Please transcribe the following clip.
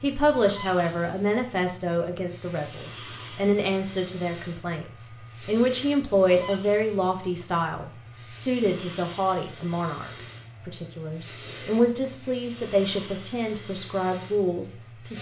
He published, however, a manifesto against the rebels, and an answer to their complaints, in which he employed a very lofty style, suited to so haughty a monarch, particulars, and was displeased that they should pretend to prescribe rules